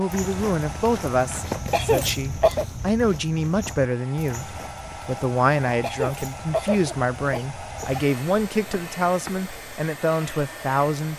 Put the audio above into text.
will be the ruin of both of us, said she. I know Genie much better than you. But the wine I had drunk had confused my brain. I gave one kick to the talisman, and it fell into 1,000